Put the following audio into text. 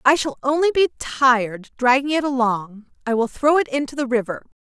I shall only be tired dragging it along. I will throw it into the river.